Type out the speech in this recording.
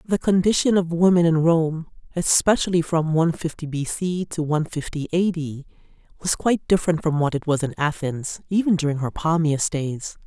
The condition of women in Rome, especially from 150 BC to 150 AD, was quite different from what it was in Athens, even during her palmiest days.